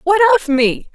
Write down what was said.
What of me?